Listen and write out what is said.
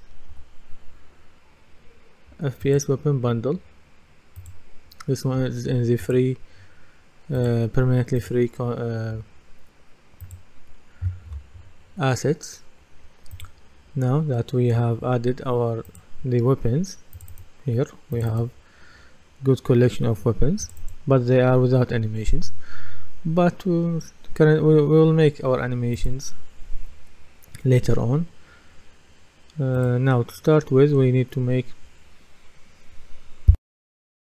FPS weapon bundle. This one is in the free, permanently free assets. Now that we have added the weapons, here we have good collection of weapons, but they are without animations. But we will make our animations later on. Now to start with, we need to make